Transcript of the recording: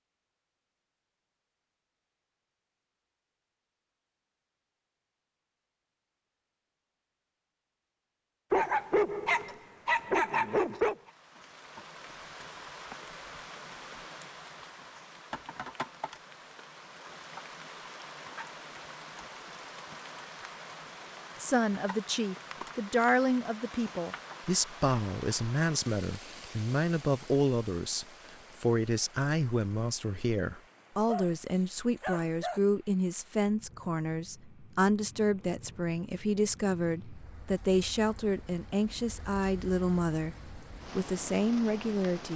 Son of the chief, the darling of the people. This bow is a man's matter, and mine above all others, for it is I who am master here. Alders and sweetbriars grew in his fence corners, undisturbed that spring if he discovered that they sheltered an anxious-eyed little mother with the same regularity